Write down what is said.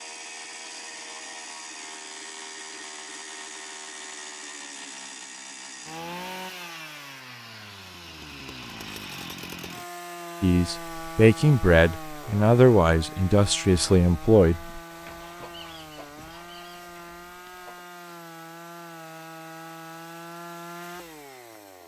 Peas, baking bread, and otherwise industriously employed.